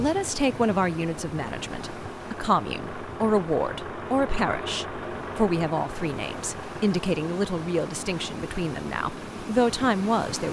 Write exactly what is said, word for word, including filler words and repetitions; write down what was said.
Let us take one of our units of management, a commune, or a ward, or a parish, for we have all three names, indicating little real distinction between them now, though time was there